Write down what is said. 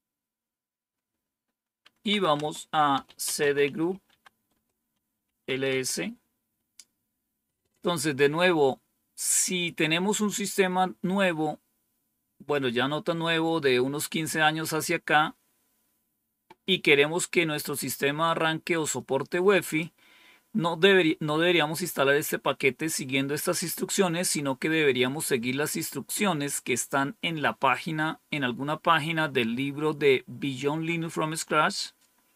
Y vamos a CD Group LS. Entonces, de nuevo, si tenemos un sistema nuevo, bueno, ya no tan nuevo, de unos 15 años hacia acá, y queremos que nuestro sistema arranque o soporte UEFI, no deberíamos instalar este paquete siguiendo estas instrucciones, sino que deberíamos seguir las instrucciones que están en la página, en alguna página del libro de Beyond Linux from Scratch,